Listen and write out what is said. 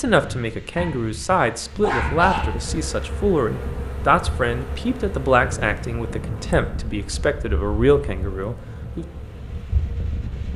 It's enough to make a kangaroo's side split with laughter to see such foolery. Dot's friend peeped at the blacks acting with the contempt to be expected of a real kangaroo,